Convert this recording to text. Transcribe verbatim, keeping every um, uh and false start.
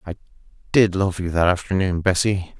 I did love you that afternoon, Bessie.